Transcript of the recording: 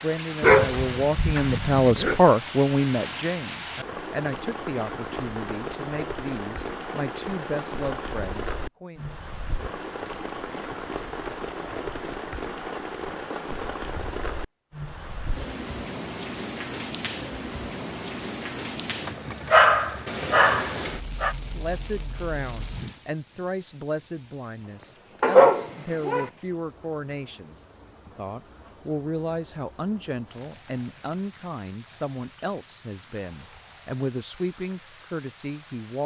Brandon and I were walking in the Palace Park when we met Jane, and I took the opportunity to make these, my two best-loved friends, acquainted. Blessed crown, and thrice blessed blindness, else there were fewer coronations. Thought will realize how ungentle and unkind someone else has been, and with a sweeping courtesy he walked